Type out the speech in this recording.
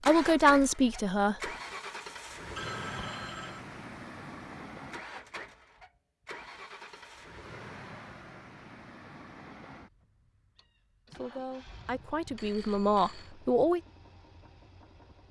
I will go down and speak to her. Little girl, I quite agree with Mama. You're always...